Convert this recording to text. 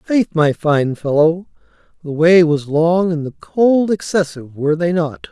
"Faith, my fine fellow, the way was long and the cold excessive, were they not?"